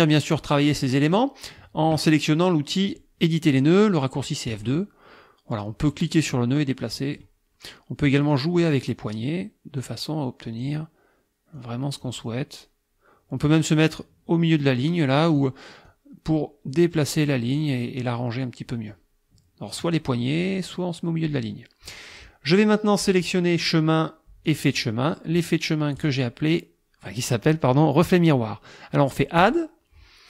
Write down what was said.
On va bien sûr travailler ces éléments en sélectionnant l'outil éditer les nœuds, le raccourci c'est F2. Voilà, on peut cliquer sur le nœud et déplacer. On peut également jouer avec les poignées de façon à obtenir vraiment ce qu'on souhaite. On peut même se mettre au milieu de la ligne là où pour déplacer la ligne et la ranger un petit peu mieux. Alors soit les poignées, soit on se met au milieu de la ligne. Je vais maintenant sélectionner chemin, effet de chemin, l'effet de chemin que j'ai appelé, qui s'appelle reflet miroir. Alors on fait Add,